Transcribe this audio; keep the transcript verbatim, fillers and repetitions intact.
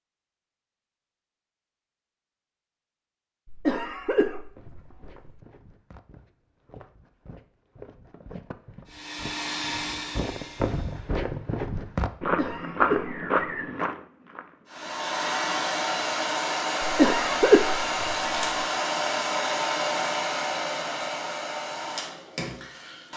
(no speech)